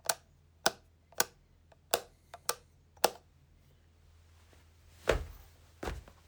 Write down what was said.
(no speech)